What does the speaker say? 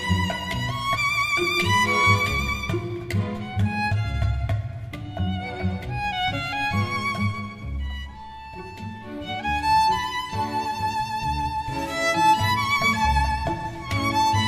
(no speech)